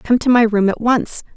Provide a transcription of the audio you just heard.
Come to my room at once.